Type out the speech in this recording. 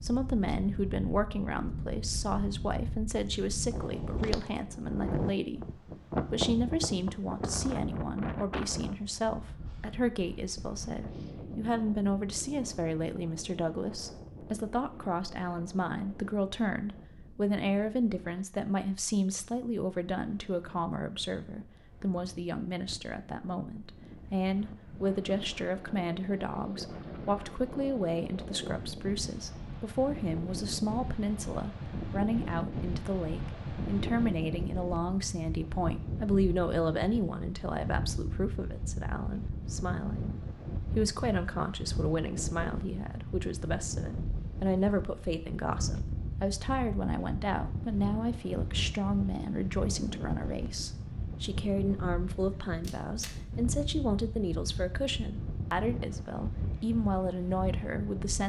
Some of the men who'd been working around the place saw his wife and said she was sickly but real handsome and like a lady, but she never seemed to want to see anyone or be seen herself. At her gate, Isabel said, "You haven't been over to see us very lately, Mr. Douglas." As the thought crossed Alan's mind, the girl turned, with an air of indifference that might have seemed slightly overdone to a calmer observer than was the young minister at that moment, and, with a gesture of command to her dogs, walked quickly away into the scrub spruces. Before him was a small peninsula running out into the lake and terminating in a long sandy point. "I believe no ill of anyone until I have absolute proof of it," said Alan, smiling. He was quite unconscious what a winning smile he had, which was the best of it, and I never put faith in gossip. "I was tired when I went out, but now I feel like a strong man rejoicing to run a race." She carried an armful of pine boughs and said she wanted the needles for a cushion. Flattered Isabel, even while it annoyed her with the sense